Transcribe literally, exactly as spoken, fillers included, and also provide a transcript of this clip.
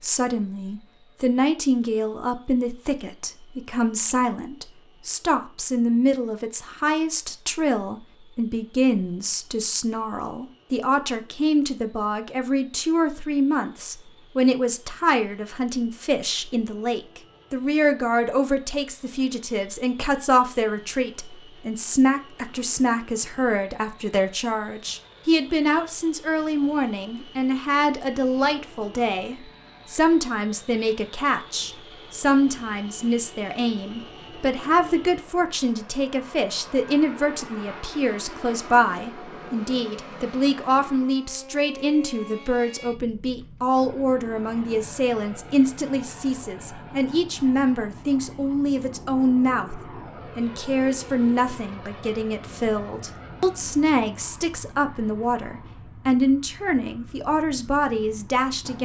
Suddenly the nightingale up in the thicket becomes silent, stops in the middle of its highest trill, and begins to snarl. The otter came to the bog every two or three months, when it was tired of hunting fish in the lake. The rear guard overtakes the fugitives and cuts off their retreat, and smack after smack is heard after their charge. He had been out since early morning and had a delightful day. Sometimes they make a catch, sometimes miss their aim, but have the good fortune to take a fish that inadvertently appears close by. Indeed, the bleak often leaps straight into the bird's open beak. All order among the assailants instantly ceases, and each member thinks only of its own mouth, and cares for nothing but getting it filled. Old Snag sticks up in the water, and in turning the otter's body is dashed against